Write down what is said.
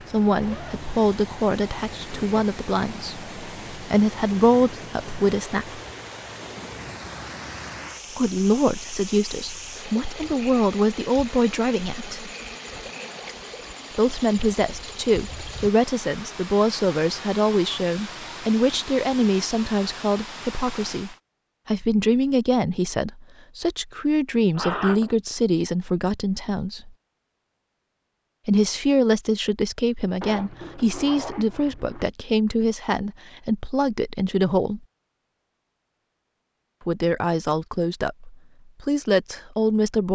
Some one had pulled the cord attached to one of the blinds, and it had rolled up with a snap. "Good Lord," said Eustace, "what in the world was the old boy driving at?" Both men possessed, too, the reticence the Borlsovers had always shown, and which their enemies sometimes called hypocrisy. "I've been dreaming again," he said. "Such queer dreams of beleaguered cities and forgotten towns." In his fear lest it should escape him again, he seized the first book that came to his hand and plugged it into the hole. With their eyes all closed up, "Please let old Mr.